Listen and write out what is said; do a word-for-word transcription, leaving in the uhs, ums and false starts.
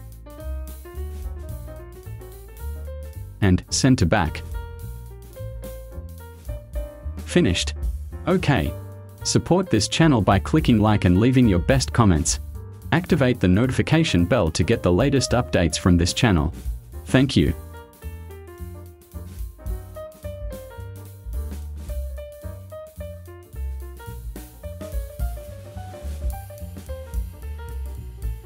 And center back. Finished. Okay. Support this channel by clicking like and leaving your best comments. Activate the notification bell to get the latest updates from this channel. Thank you.